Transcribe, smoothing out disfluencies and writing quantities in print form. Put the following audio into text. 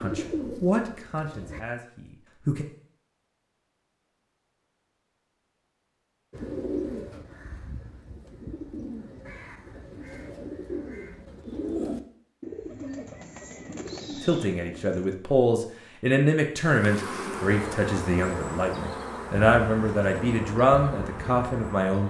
What conscience has he who can... tilting at each other with poles in a mimic tournament, Rafe touches the younger lightly. And I remember that I beat a drum at the coffin of my own